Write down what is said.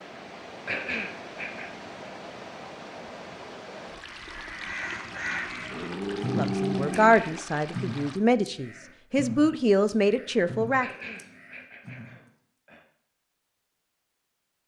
Luxembourg Gardens side of the Rue de Medicis. His boot heels made a cheerful racket.